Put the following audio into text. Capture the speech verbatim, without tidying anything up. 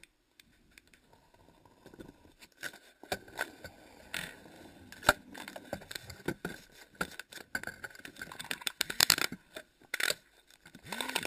(no speech)